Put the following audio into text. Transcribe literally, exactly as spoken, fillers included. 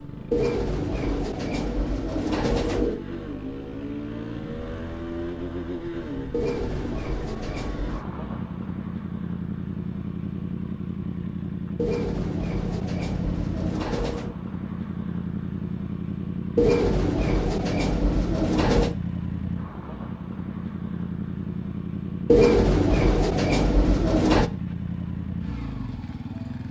(no speech)